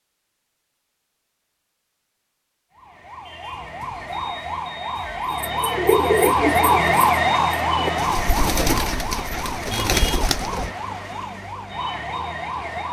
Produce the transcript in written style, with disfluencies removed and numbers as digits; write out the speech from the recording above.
(no speech)